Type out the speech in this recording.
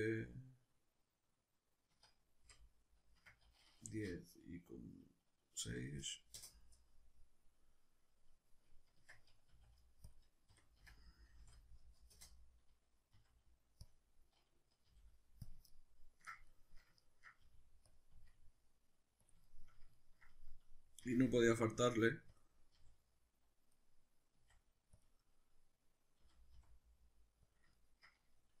10 y con 6. Y no podía faltarle